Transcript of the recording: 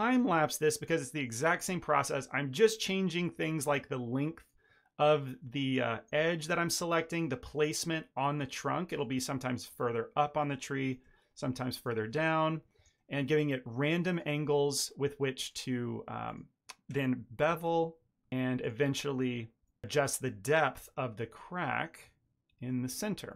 time lapse this because it's the exact same process. I'm just changing things like the length of the edge that I'm selecting, the placement on the trunk. It'll be sometimes further up on the tree, sometimes further down, and giving it random angles with which to then bevel and eventually adjust the depth of the crack in the center.